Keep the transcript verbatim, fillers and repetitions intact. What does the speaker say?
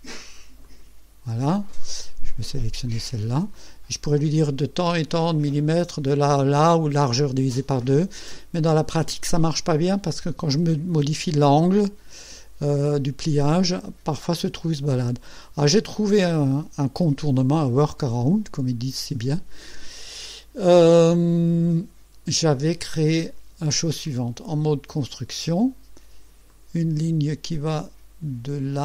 Voilà, je vais sélectionner celle-là. Je pourrais lui dire de tant et tant de millimètres de là à là, ou largeur divisée par deux. Mais dans la pratique, ça ne marche pas bien parce que quand je me modifie l'angle euh, du pliage, parfois ce trou se balade. Alors j'ai trouvé un, un contournement, un workaround, comme ils disent si bien. Euh, J'avais créé la chose suivante. En mode construction, une ligne qui va de là